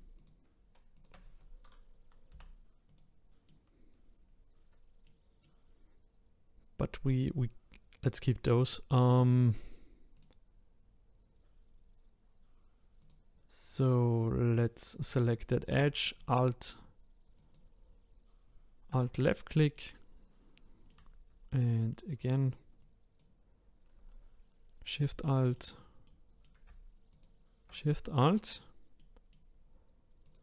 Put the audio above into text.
But we let's keep those. So let's select that edge, Alt left click, and again Shift Alt,